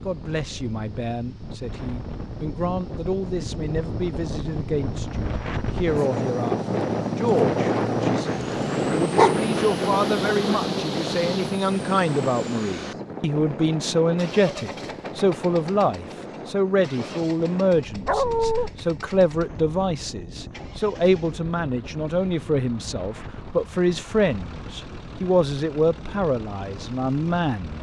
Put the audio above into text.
God bless you, my bairn, said he, and grant that all this may never be visited against you, here or hereafter. George, she said, it will displease your father very much if you say anything unkind about Marie. He who had been so energetic, so full of life, so ready for all emergencies, so clever at devices, so able to manage not only for himself, but for his friends. He was, as it were, paralyzed and unmanned.